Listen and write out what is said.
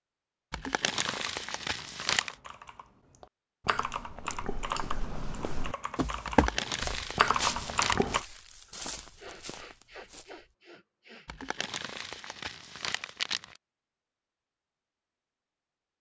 (no speech)